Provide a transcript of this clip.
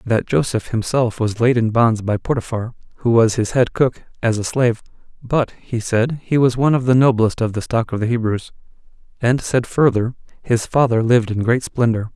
that Joseph himself was laid in bonds by Potiphar, who was his head cook, as a slave. But, he said, he was one of the noblest of the stock of the Hebrews. And said further, his father lived in great splendor.